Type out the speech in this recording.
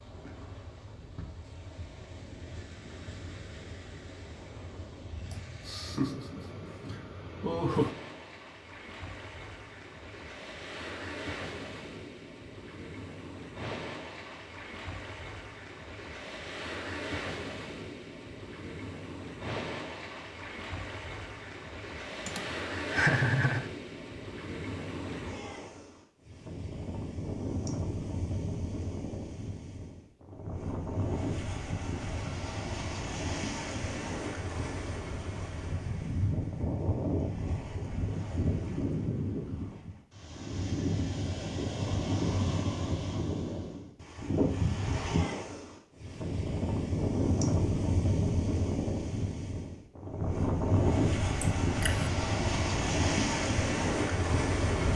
Oh.